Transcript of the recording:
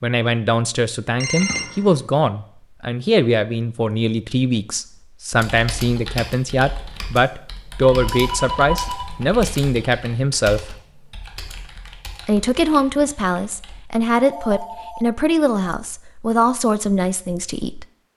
When I went downstairs to thank him, he was gone. And here we have been for nearly 3 weeks. Sometimes seeing the captain's yacht, but to our great surprise, never seeing the captain himself. And he took it home to his palace and had it put in a pretty little house with all sorts of nice things to eat.